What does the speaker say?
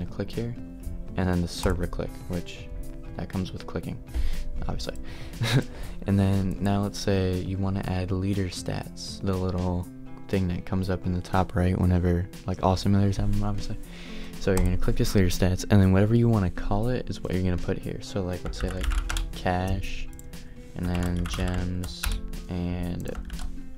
click here, and then the server click, which that comes with clicking, obviously. And then now let's say you want to add leader stats, the little thing that comes up in the top right whenever, like, all simulators have them, obviously. So you're going to click this leader stats, and then whatever you want to call it is what you're going to put here. So like, let's say like cash, and then gems, and